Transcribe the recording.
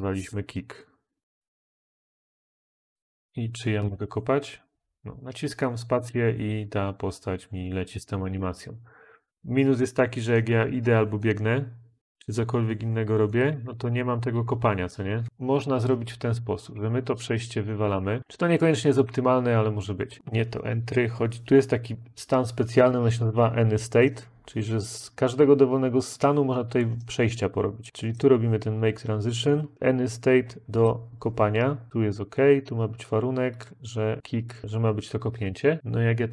Daliśmy kick. I czy ja mogę kopać? No, naciskam spację i ta postać mi leci z tą animacją. Minus jest taki, że jak ja idę albo biegnę, czy cokolwiek innego robię, no to nie mam tego kopania, co nie? Można zrobić w ten sposób, że my to przejście wywalamy. Czy to niekoniecznie jest optymalne, ale może być. Nie to entry, tu jest taki stan specjalny, on się nazywa any state, czyli że z każdego dowolnego stanu można tutaj przejścia porobić. Czyli tu robimy ten make transition, any state do kopania, tu jest OK, tu ma być warunek, że kick, że ma być to kopnięcie. No jak ja